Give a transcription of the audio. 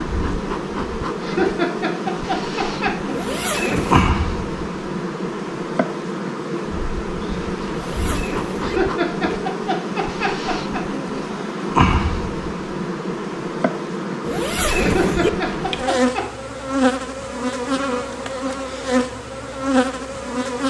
(no speech)